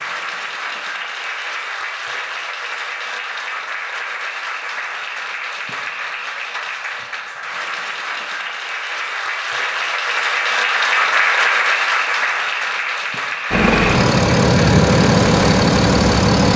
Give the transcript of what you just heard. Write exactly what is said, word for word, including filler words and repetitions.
(no speech)